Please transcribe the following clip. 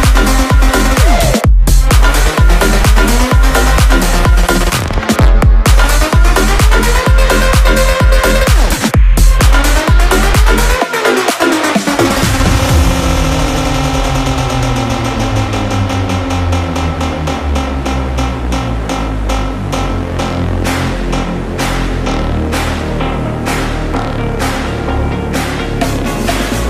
(no speech)